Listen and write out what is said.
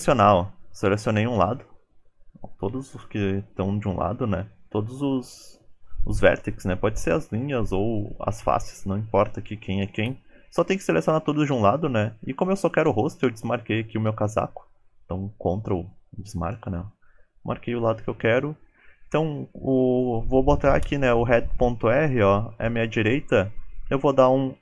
Selecionar, ó. Selecionei um lado. Todos os que estão de um lado, né? Todos os vértices, né? Pode ser as linhas ou as faces, não importa aqui quem é quem. Só tem que selecionar todos de um lado, né? E como eu só quero o rosto, eu desmarquei aqui o meu casaco. Então, Ctrl desmarca, né? Marquei o lado que eu quero. Então, vou botar aqui, né? O head.r, ó, é minha direita. Eu vou dar um